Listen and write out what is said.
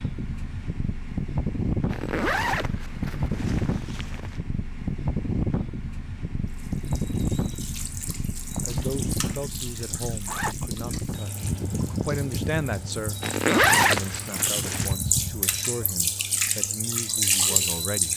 Adult bees at home could not be touched. Quite understand that, sir. Evan snapped out at once to assure him that he knew who he was already.